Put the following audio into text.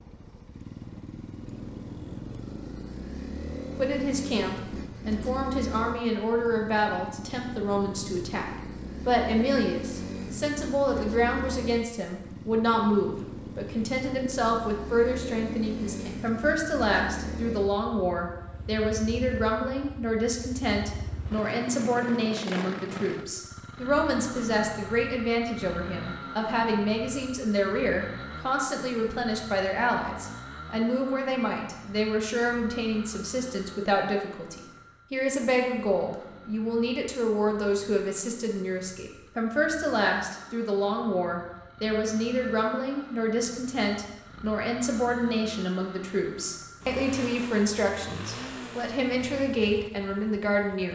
quitted his camp, and formed his army in order of battle to tempt the Romans to attack. But Aemilius, sensible that the ground was against him, would not move, but contented himself with further strengthening his camp. From first to last, through the long war, there was neither grumbling, nor discontent, nor insubordination among the troops. The Romans possessed the great advantage over him of having magazines in their rear, constantly replenished by their allies, and move where they might, they were sure of obtaining subsistence without difficulty. Here is a bag of gold. You will need it to reward those who have assisted in your escape. From first to last, through the long war, there was neither grumbling, nor discontent, nor insubordination among the troops. Rightly to Eve for instructions. Let him enter the gate, and remain in the garden near